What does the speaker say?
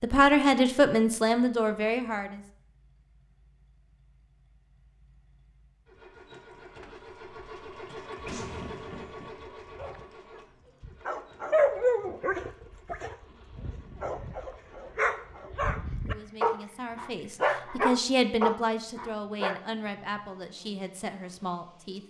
The powder-headed footman slammed the door very hard. Making a sour face because she had been obliged to throw away an unripe apple that she had set her small teeth